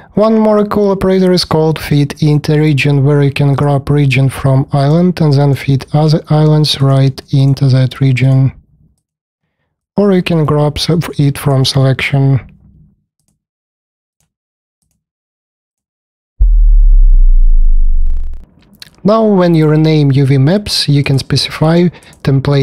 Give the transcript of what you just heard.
One more cool operator is called feed interregion, where you can grab region from island and then feed other islands right into that region. Or you can grab it from selection. Now when you rename UV maps, you can specify template